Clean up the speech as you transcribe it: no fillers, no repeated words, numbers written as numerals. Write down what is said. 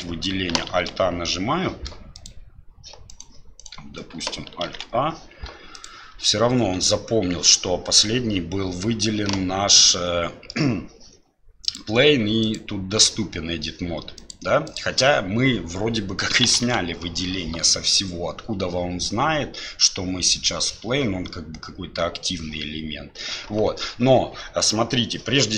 выделение Alt-A нажимаю, допустим, Alt-A, все равно он запомнил, что последний был выделен наш plane, и тут доступен Edit Mode. Да? Хотя мы вроде бы как и сняли выделение со всего. Откуда он знает, что мы сейчас в plane, он как бы какой-то активный элемент. Вот. Но смотрите, прежде